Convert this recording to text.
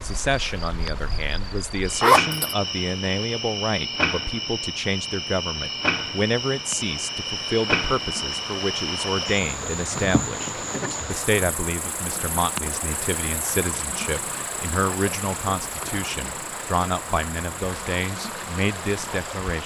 Secession, on the other hand, was the assertion of the inalienable right of a people to change their government whenever it ceased to fulfill the purposes for which it was ordained and established. The state, I believe, of Mr. Motley's Nativity and Citizenship, in her original constitution, drawn up by men of those days, made this declaration.